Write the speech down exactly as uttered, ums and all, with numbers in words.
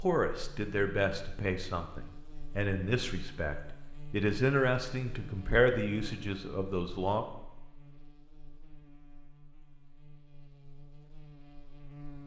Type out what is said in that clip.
Poorest did their best to pay something, and in this respect, it is interesting to compare the usages of those long